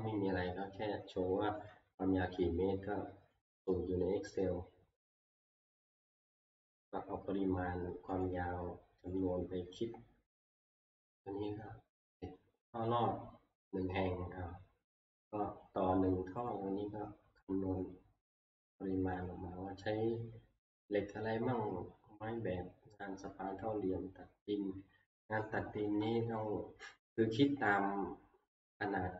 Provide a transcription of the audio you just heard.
ไม่มีอะไรก็แค่โชว์ว่าความยาวกี่เมตรก็สูตรอยู่ใน Excel ก็เอาปริมาณความยาวจำนวนไปคิดอันนี้ก็ท่อรอบ1แห่งก็ต่อ1ท่ออันนี้ก็คำนวณปริมาณออกมาว่าใช้เหล็กอะไรมั่งไม้แบบงานสะพานท่อเหลี่ยมตัดดินงานตัดดินนี้ต้องคือคิดตามขนาด